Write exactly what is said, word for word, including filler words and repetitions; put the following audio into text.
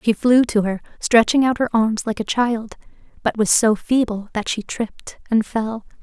He flew to her, stretching out her arms like a child, but was so feeble that she tripped and fell.